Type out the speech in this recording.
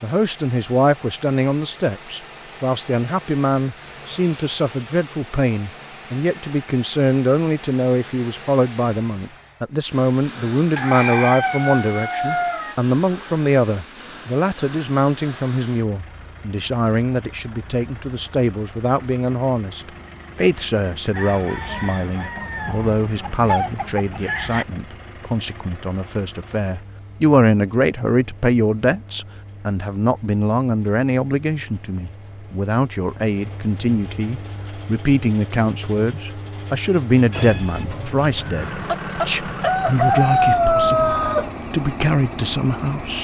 The host and his wife were standing on the steps, whilst the unhappy man seemed to suffer dreadful pain, and yet to be concerned only to know if he was followed by the monk. At this moment the wounded man arrived from one direction, and the monk from the other, the latter dismounting from his mule, and desiring that it should be taken to the stables without being unharnessed. "Faith, sir," said Raoul, smiling, although his pallor betrayed the excitement consequent on a first affair, "you are in a great hurry to pay your debts, and have not been long under any obligation to me. Without your aid," continued he, repeating the count's words, "I should have been a dead man, thrice dead, and would like, if possible, to be carried to some house